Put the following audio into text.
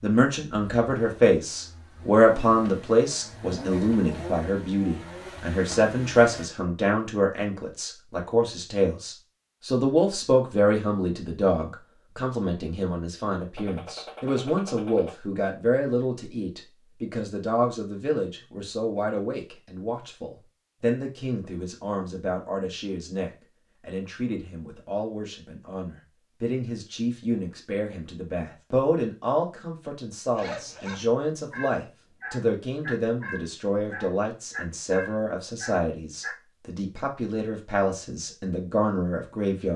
The merchant uncovered her face, whereupon the place was illuminated by her beauty, and her 7 tresses hung down to her anklets, like horses' tails. So the wolf spoke very humbly to the dog, complimenting him on his fine appearance. There was once a wolf who got very little to eat, because the dogs of the village were so wide awake and watchful. Then the king threw his arms about Ardashir's neck, and entreated him with all worship and honor, bidding his chief eunuchs bear him to the bath. Bowed in all comfort and solace and joyance of life, till there came to them the destroyer of delights and severer of societies, the depopulator of palaces and the garnerer of graveyards.